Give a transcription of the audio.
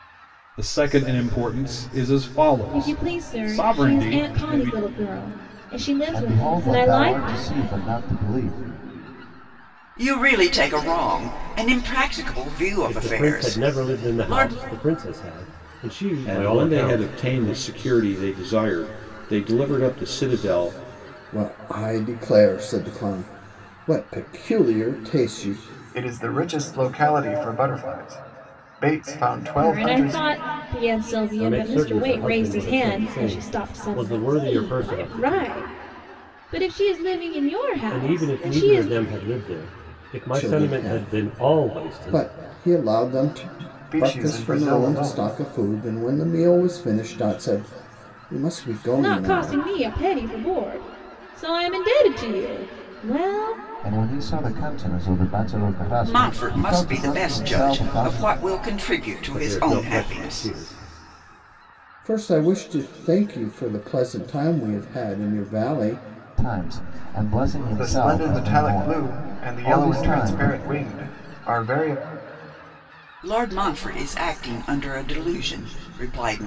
The second in importance is as follows. If you please, sir, sovereignty. She is Aunt Connie's little girl, and she lives with us, and I like her. To see if I'm not to believe. You really take a wrong and impracticable view of affairs. The prince had never lived in the house the princess had, and she, and when they had obtained the security they desired, they delivered up the citadel. Well, I declare, said the clown, what peculiar taste you. It is the richest locality for butterflies. Bates found 1,200. And I thought, began Sylvia, but Mr. Waite raised his hand and she stopped suddenly. Was the worthier person. Right. But if she is living in your house, and even if neither of them had lived there, if my sentiment had been all wasted. But he allowed them to breakfast for now and a stock of food, and when the meal was finished, Dot said, "We must be going now." Not costing me a penny for board, so I am indebted to you. Well. And when he saw the countenance of the Bachelor Carrasco, Montfort must be the best judge of what will contribute to his own happiness. First, I wish to thank you for the pleasant time we have had in your valley. And blessing himself. The splendid metallic blue and the yellow and transparent winged are very. Lord Montfort is acting under a delusion, replied